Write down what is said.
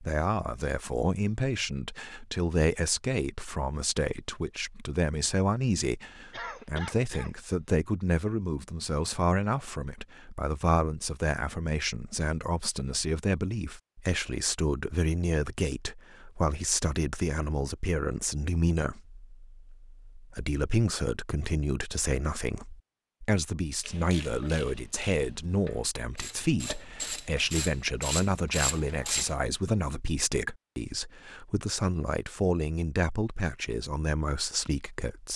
They are, therefore, impatient, till they escape from a state which to them is so uneasy, and they think that they could never remove themselves far enough from it by the violence of their affirmations and obstinacy of their belief. Eshley stood very near the gate, while he studied the animal's appearance and demeanour. Adela Pingsford continued to say nothing. As the beast neither lowered its head nor stamped its feet, Eshley ventured on another javelin exercise with another pea-stick, with the sunlight falling in dappled patches on their mouse-sleek coats.